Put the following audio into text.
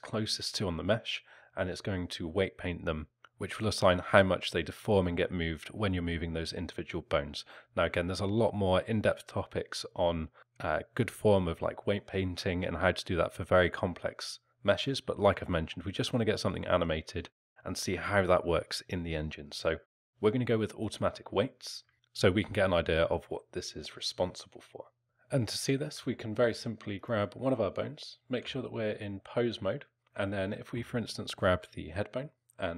closest to on the mesh, and it's going to weight paint them, which will assign how much they deform and get moved when you're moving those individual bones. Now again, there's a lot more in-depth topics on good form of like weight painting and how to do that for very complex meshes, but like I've mentioned, we just want to get something animated and see how that works in the engine. So we're going to go with automatic weights so we can get an idea of what this is responsible for. And to see this, we can very simply grab one of our bones, make sure that we're in pose mode, and then if we, for instance, grab the head bone and